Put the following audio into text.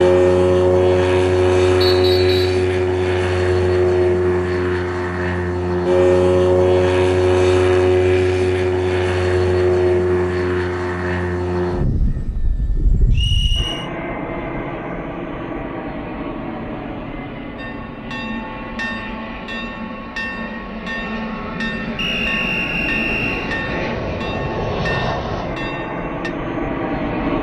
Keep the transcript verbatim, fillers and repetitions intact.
(no speech)